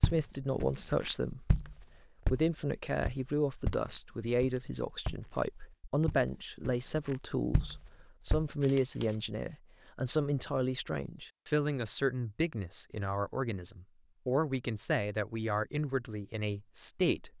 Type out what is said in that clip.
Smith did not want to touch them. With infinite care he blew off the dust with the aid of his oxygen pipe. On the bench lay several tools, some familiar to the engineer, and some entirely strange, filling a certain bigness in our organism. Or we can say that we are inwardly in a state